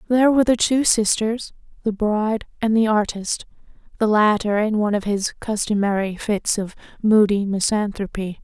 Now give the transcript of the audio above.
There were the 2 sisters, the bride and the artist, the latter in one of his customary fits of moody misanthropy.